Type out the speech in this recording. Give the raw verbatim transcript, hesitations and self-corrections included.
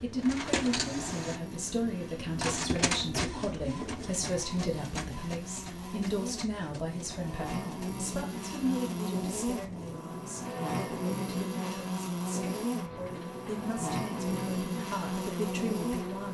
It did not go with Lucy that the story of the Countess's relations with Quadling, as first hinted at by the police, endorsed now by his friend Pamela, sparked familiar due to scaringly lies. It must needs be in the heart that the victory would be won.